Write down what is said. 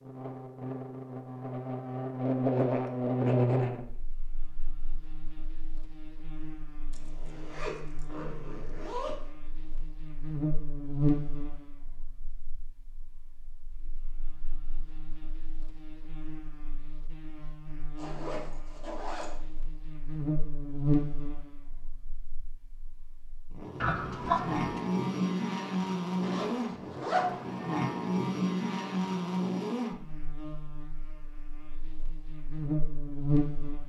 (no speech)